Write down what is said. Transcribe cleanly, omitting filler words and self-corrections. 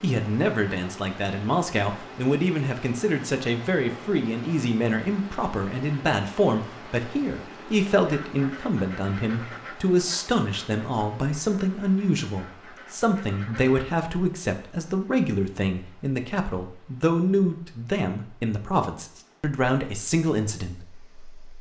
He had never danced like that in Moscow, and would even have considered such a very free and easy manner improper and in bad form, but here he felt it incumbent on him to astonish them all by something unusual, something they would have to accept as the regular thing in the capital, though new to them in the provinces, round a single incident.